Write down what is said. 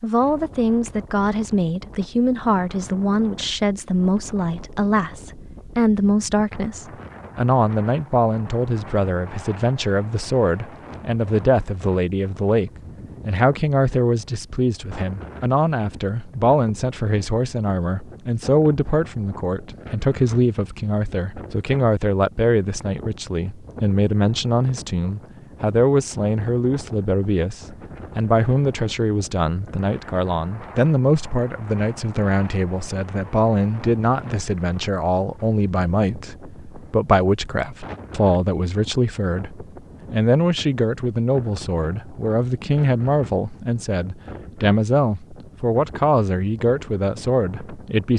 Of all the things that God has made, the human heart is the one which sheds the most light, alas, and the most darkness. Anon the knight Balin told his brother of his adventure of the sword, and of the death of the Lady of the Lake, and how King Arthur was displeased with him. Anon after, Balin sent for his horse and armor, and so would depart from the court, and took his leave of King Arthur. So King Arthur let bury this knight richly, and made a mention on his tomb, how there was slain Herluce le Berbius, and by whom the treachery was done, the knight Garlon. Then the most part of the knights of the Round Table said that Balin did not this adventure all only by might, but by witchcraft, fall that was richly furred. And then was she girt with a noble sword, whereof the king had marvel, and said, Damosel, for what cause are ye girt with that sword? It be